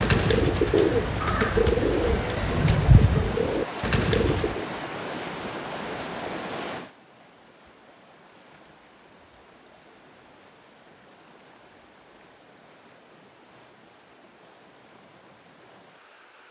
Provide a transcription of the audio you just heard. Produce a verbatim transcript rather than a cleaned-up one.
(no speech)